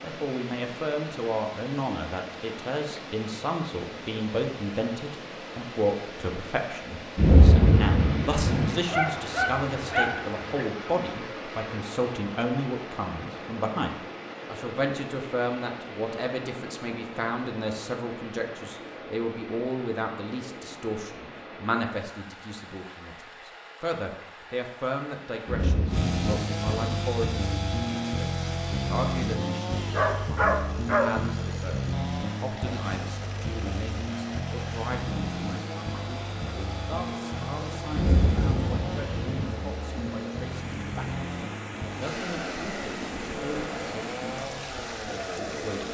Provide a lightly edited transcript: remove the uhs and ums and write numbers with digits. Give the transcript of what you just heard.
Therefore we may affirm to our own honour that it has in some sort been both invented and brought to perfection. Thus physicians discover the state of a whole body by consulting only what comes from behind. I shall venture to affirm that whatever difference may be found in their several conjectures, they will be all without the least distortion, manifestly deducible from the text. Further, they affirm that digressions are like origins. They argue that machines in the hands of the bird often either subdue the limbs or drive them into motion. Thus, our science has found what bird really spots them by tracing them backwards. Does the machine think that all